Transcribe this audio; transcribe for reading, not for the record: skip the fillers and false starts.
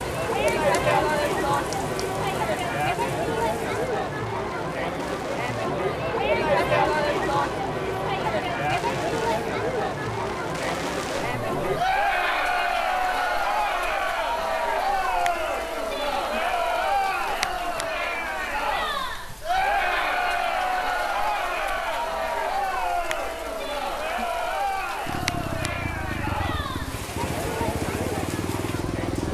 (no speech)